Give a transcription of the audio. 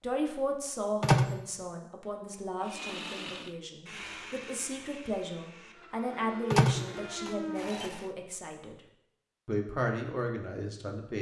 Dorifort saw her concern upon this last trifling occasion with a secret pleasure and an admiration that she had never before excited. To a party organized on the